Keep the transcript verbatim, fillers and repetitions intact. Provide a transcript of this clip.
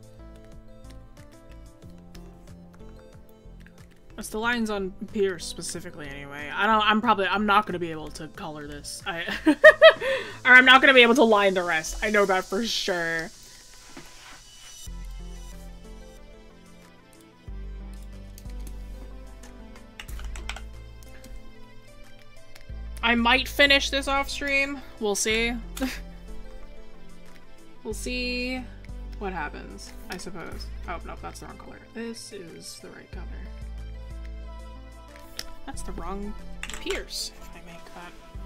It's the lines on Pierce specifically, anyway. I don't. I'm probably. I'm not gonna be able to color this. I. Or I'm not gonna be able to line the rest. I know that for sure. I might finish this off stream. We'll see. We'll see what happens, I suppose. Oh, no, that's the wrong color. This is the right color. That's the wrong Pierce, if I make that